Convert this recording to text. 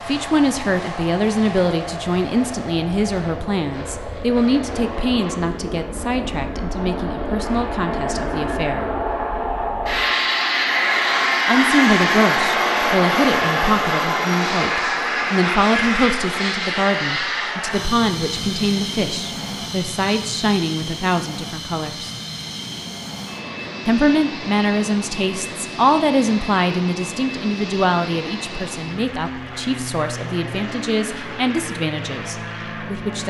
If each one is hurt at the other's inability to join instantly in his or her plans, they will need to take pains not to get sidetracked into making a personal contest of the affair. Unseen by the ghost, Bella hid it in the pocket of her green coat, and then followed her hostess into the garden, and to the pond which contained the fish, their sides shining with 1,000 different colors. Temperament, mannerisms, tastes, all that is implied in the distinct individuality of each person make up the chief source of the advantages and disadvantages with which